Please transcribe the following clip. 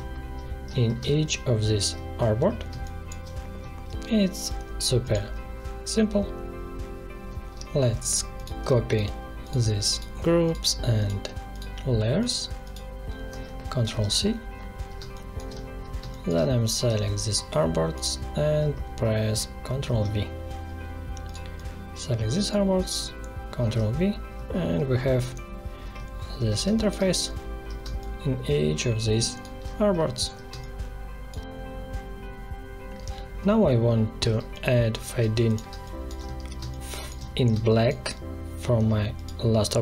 in each of this artboard. It's super simple. Let's copy these groups and layers. Ctrl+C. Then I'm select these artboards and press Ctrl+V. Select these artboards, Ctrl+V, and we have this interface in each of these artboards. Now I want to add fade in black from my last